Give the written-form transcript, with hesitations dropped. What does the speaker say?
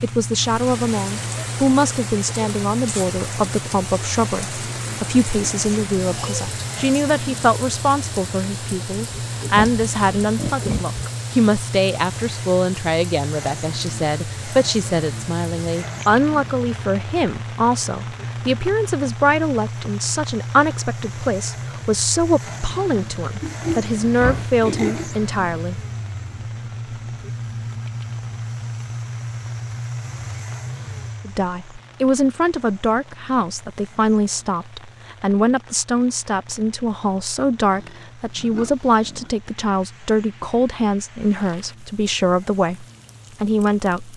It was the shadow of a man who must have been standing on the border of the clump of shrubbery, a few paces in the rear of Cosette. She knew that he felt responsible for his pupils, and this had an unpleasant look. "You must stay after school and try again, Rebecca," she said, but she said it smilingly. Unluckily for him, also, the appearance of his bride-elect in such an unexpected place was so appalling to him that his nerve failed him entirely. It was in front of a dark house that they finally stopped, and went up the stone steps into a hall so dark that she was obliged to take the child's dirty, cold hands in hers to be sure of the way. And he went out,